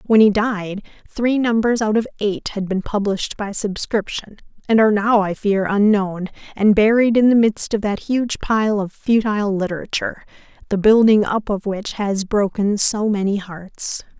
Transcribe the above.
When he died, 3 numbers out of 8 had been published by subscription, and are now, I fear, unknown, and buried in the midst of that huge pile of futile literature, the building up of which has broken so many hearts.